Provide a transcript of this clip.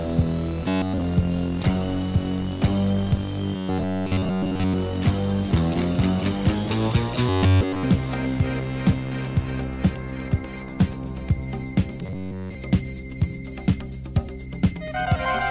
(no speech)